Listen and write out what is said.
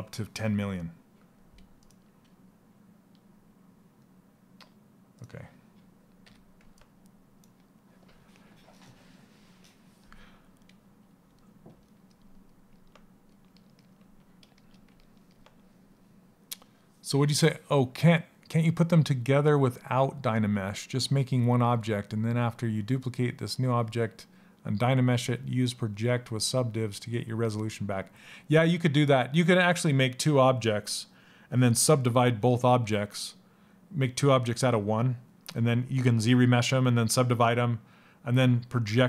up to 10 million. Okay. So what'd you say? Oh, can't you put them together without Dynamesh, just making one object, and then after you duplicate this new object and Dynamesh it, use project with subdivs to get your resolution back? Yeah, you could do that. You could actually make 2 objects and then subdivide both objects, make 2 objects out of one, and then you can Z-remesh them and then subdivide them and then project